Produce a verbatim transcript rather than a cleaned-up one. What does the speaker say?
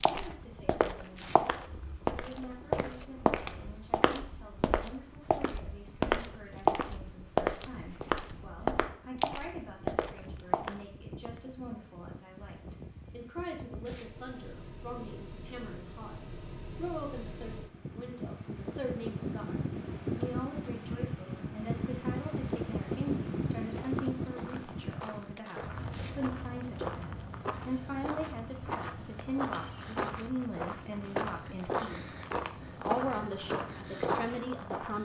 I have to say something about this. There was never a recent day in which I couldn't tell the wonderful story of a strange bird I had seen for the first time. Well, I could write about that strange bird and make it just as wonderful as I liked. And cried with electric thunder, rumblings, hammering hard. Throw open the third window, in the third name of God. We all agreed joyfully, and as Cotyle had taken our fancy, started hunting for a root picture all over the house, but couldn't find such a thing, and finally had to pack up a tin box with a wooden lid and a lock and key. All were on the shore, at the extremity of the promenade.